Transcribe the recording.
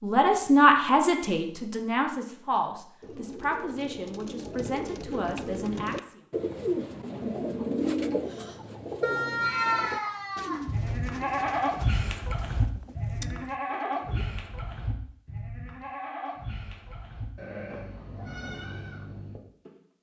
Let us not hesitate to denounce as false this proposition which is presented to us as an axiom.